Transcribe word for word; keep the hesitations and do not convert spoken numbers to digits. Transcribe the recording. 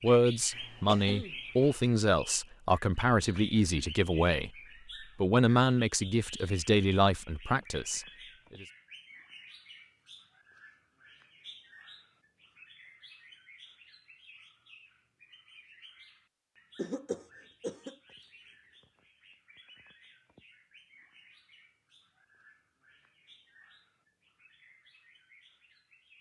Words, money, all things else are comparatively easy to give away. But when a man makes a gift of his daily life and practice, it is